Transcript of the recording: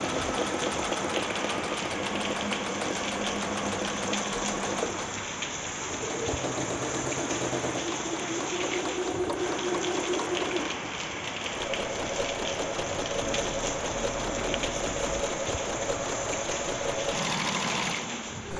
(no speech)